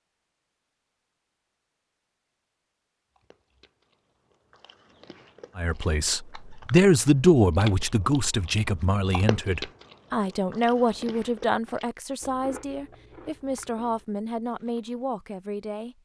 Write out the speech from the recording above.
Fireplace. There's the door by which the ghost of Jacob Marley entered. I don't know what you would have done for exercise, dear, if Mr. Hoffman had not made you walk every day.